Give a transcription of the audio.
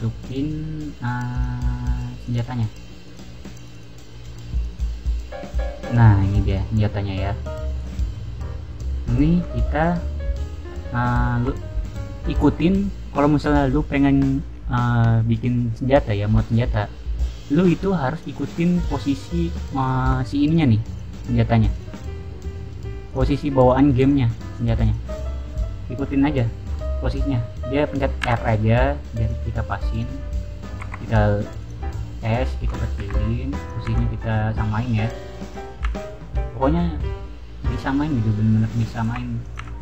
masukin senjatanya. Nah, ini dia senjatanya ya. Ini kita ikutin. Kalau misalnya lu pengen bikin senjata ya, mod senjata, lu itu harus ikutin posisi si ininya nih, senjatanya, posisi bawaan gamenya senjatanya, ikutin aja posisinya. Dia pencet R aja, dari kita pasin, kita S, kita kecilin, posisinya kita samain ya, pokoknya disamain gitu, bener-bener disamain.